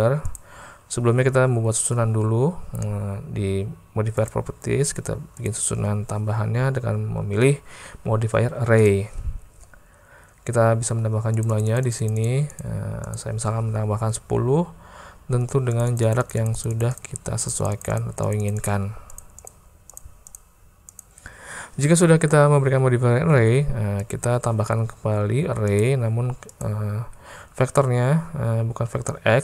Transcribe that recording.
Sebelumnya kita membuat susunan dulu. Di modifier properties kita bikin susunan tambahannya dengan memilih modifier array. Kita bisa menambahkan jumlahnya di sini. Saya misalkan menambahkan 10, tentu dengan jarak yang sudah kita sesuaikan atau inginkan. Jika sudah kita memberikan modifier array, kita tambahkan kembali array, namun vektornya bukan vektor X,